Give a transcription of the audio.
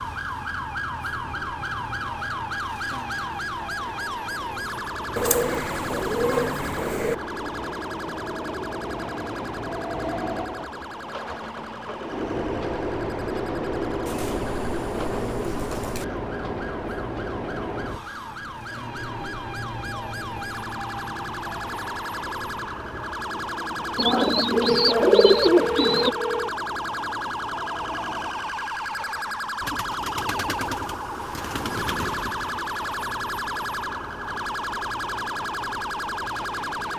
(no speech)